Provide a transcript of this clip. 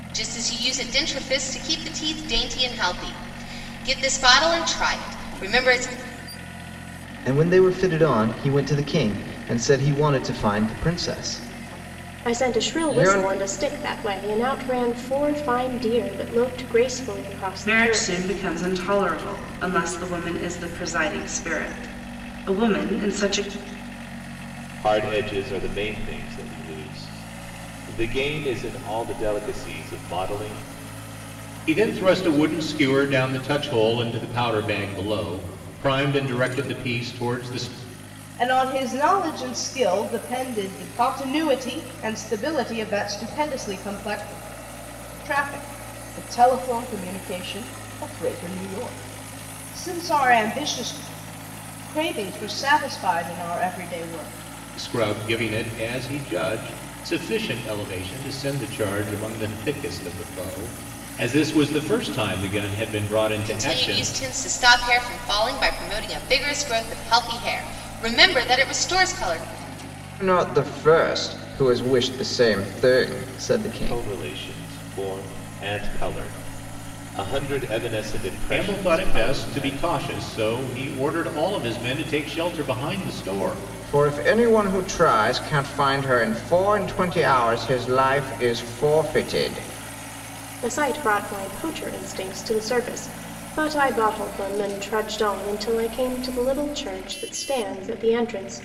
just as you use a dentifrice to keep the teeth dainty and healthy. Get this bottle and try it. Remember, it's... And when they were fitted on, he went to the king and said he wanted to find the princess. I sent a shrill whistle and a stick that way, and out ran 4 fine deer that loped gracefully across the Marriage soon becomes intolerable, unless the woman is the presiding spirit. A woman in such a... Hard edges are the main things that we lose. The gain is in all the delicacies of modeling. He then thrust a wooden skewer down the touch hole into the powder bag below, primed and directed the piece towards the... And on his knowledge and skill depended the continuity and stability of that stupendously complex traffic, the telephone communication of Greater New York. Since our ambitious cravings were satisfied in our everyday work, Scrub giving it, as he judged, sufficient elevation to send the charge among the thickest of the foe, as this was the first time the gun had been brought into action. Continued use tends to stop hair from falling by promoting a vigorous growth of healthy hair. Remember that it restores color. Not the first who has wished the same thing, said the king. Correlations, form, and color. 100 evanescent impressions. Campbell thought it best to be cautious, so he ordered all of his men to take shelter behind the store. For if anyone who tries can't find her in 24 hours, his life is forfeited. The sight brought my poacher instincts to the surface, but I bottled them and trudged on until I came to the little church that stands at the entrance